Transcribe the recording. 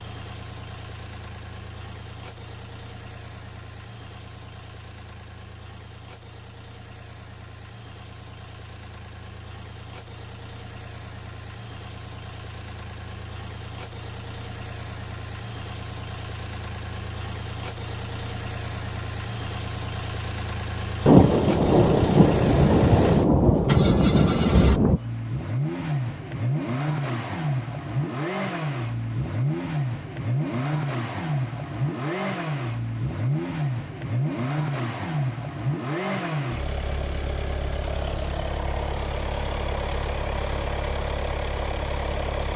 (no speech)